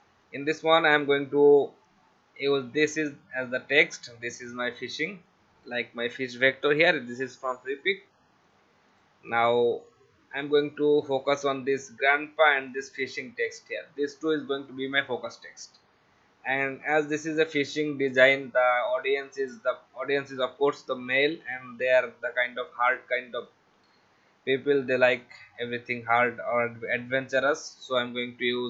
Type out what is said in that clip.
In this one I am going to use this is as the text. This is my fishing, like my fish vector here. This is from Freepik. Now I am going to focus on this grandpa and this fishing text here. This two is going to be my focus text. And as this is a fishing design, the audience is of course the male, and they are the kind of hard kind of people. They like everything hard or adventurous, so I'm going to use